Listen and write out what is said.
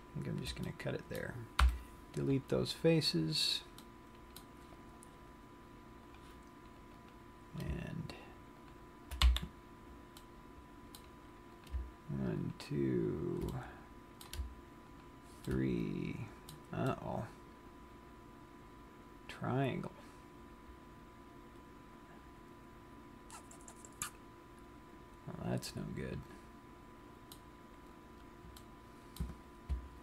I think I'm just going to cut it there. Delete those faces. And 1, 2, 3. Uh-oh. Triangle. Well, that's no good.